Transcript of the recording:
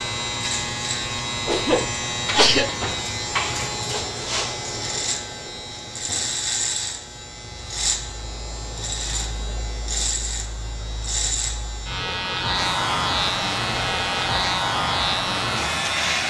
(no speech)